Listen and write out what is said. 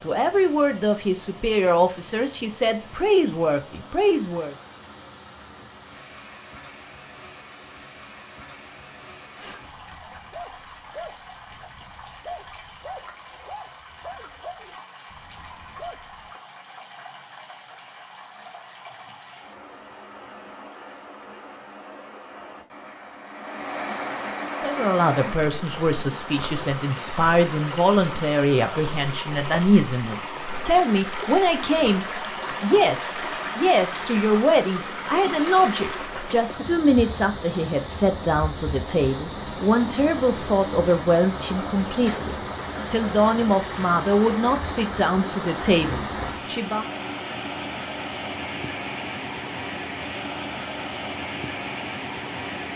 To every word of his superior officers, he said, "Praiseworthy, praiseworthy." Several other persons were suspicious and inspired involuntary apprehension and uneasiness. "Tell me, when I came, yes, to your wedding, I had an object." Just 2 minutes after he had sat down to the table, one terrible thought overwhelmed him completely. Teldonimov's mother would not sit down to the table. She